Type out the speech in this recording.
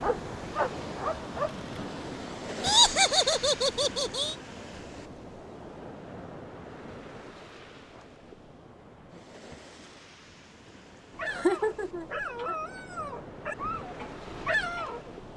(no speech)